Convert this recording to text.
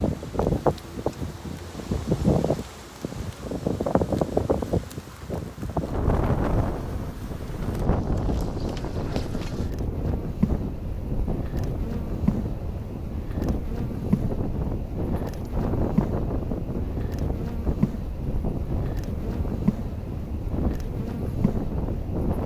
(no speech)